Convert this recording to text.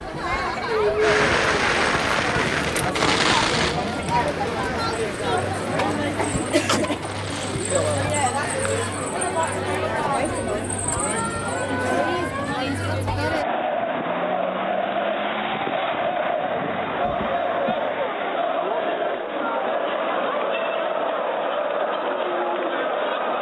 (no speech)